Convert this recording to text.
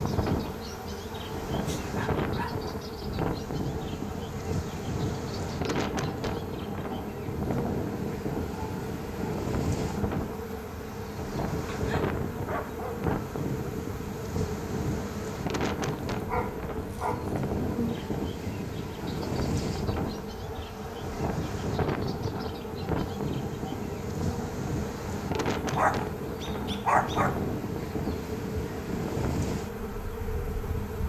(no speech)